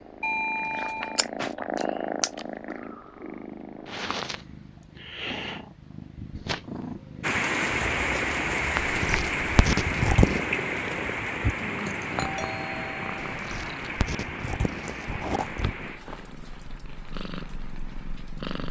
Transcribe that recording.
(no speech)